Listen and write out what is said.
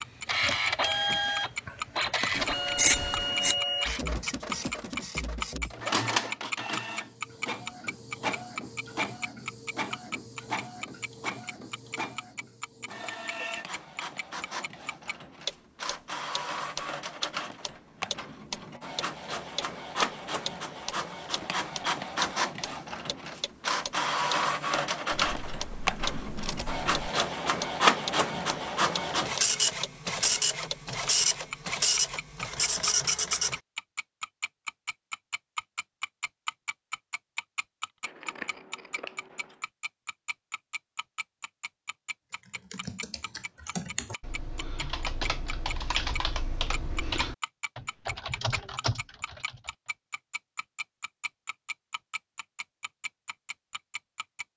(no speech)